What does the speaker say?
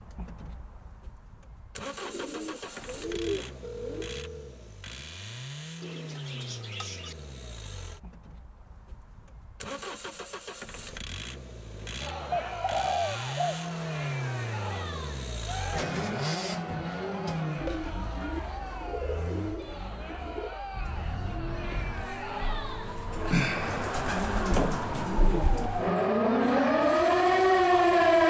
(no speech)